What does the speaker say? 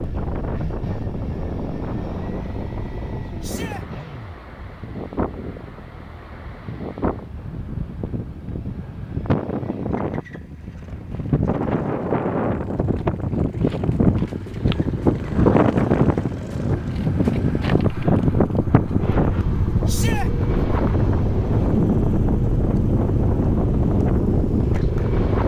Shit!